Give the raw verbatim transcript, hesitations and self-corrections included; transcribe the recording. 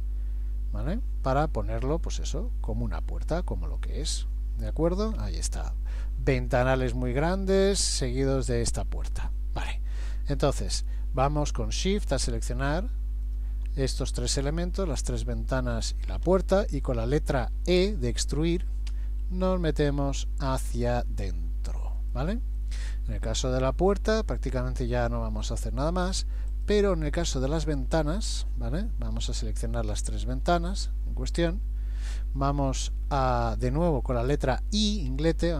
¿vale? Para ponerlo, pues eso, como una puerta, como lo que es, ¿de acuerdo? Ahí está, ventanales muy grandes seguidos de esta puerta, vale. Entonces vamos con Shift a seleccionar estos tres elementos, las tres ventanas y la puerta, y con la letra E de extruir nos metemos hacia dentro, ¿vale? En el caso de la puerta prácticamente ya no vamos a hacer nada más, pero en el caso de las ventanas, ¿vale? Vamos a seleccionar las tres ventanas en cuestión, vamos a de nuevo con la letra I, inglete,